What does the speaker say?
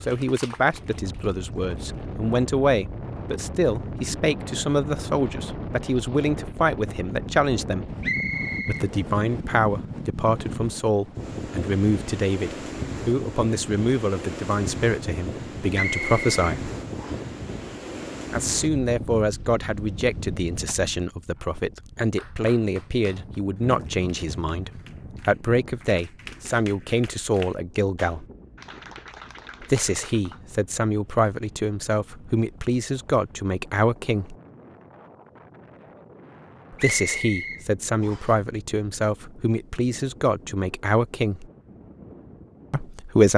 So he was abashed at his brother's words, and went away. But still he spake to some of the soldiers, that he was willing to fight with him that challenged them. But the divine power departed from Saul, and removed to David, who, upon this removal of the divine spirit to him, began to prophesy. As soon therefore as God had rejected the intercession of the prophet, and it plainly appeared he would not change his mind, at break of day Samuel came to Saul at Gilgal. "This is he," said Samuel privately to himself, "whom it pleases God to make our king." "This is he," said Samuel privately to himself, "whom it pleases God to make our king, who has